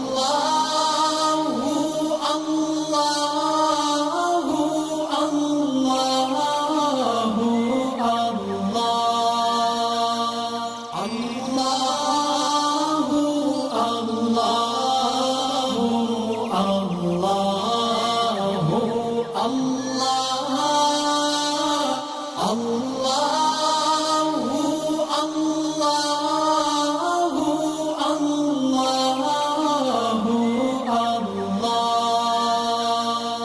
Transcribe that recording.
(no speech)